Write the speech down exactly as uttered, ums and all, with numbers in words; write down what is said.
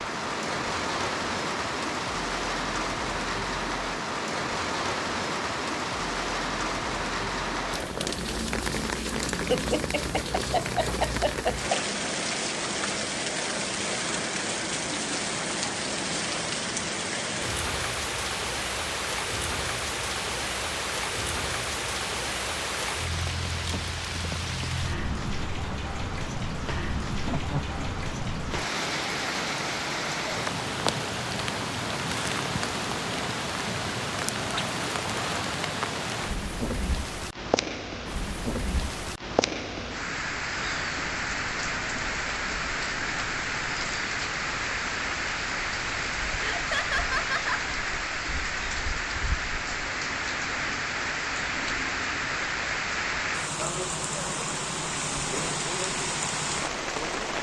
(no speech)